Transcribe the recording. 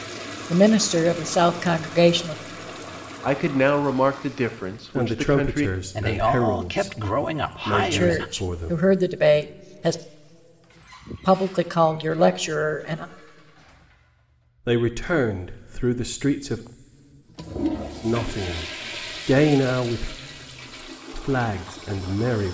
the minister of the South Congregational. I could now remark the difference when the trumpeters and they all kept growing up higher. Church, who heard the debate, has publicly called your lecturer and they returned through the streets of Nottingham, gay now with flags and merry